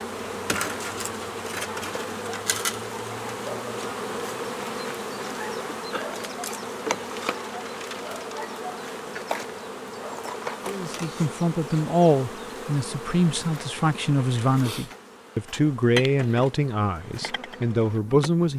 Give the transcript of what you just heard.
He confronted them all in the supreme satisfaction of his vanity. Of two grey and melting eyes, and though her bosom was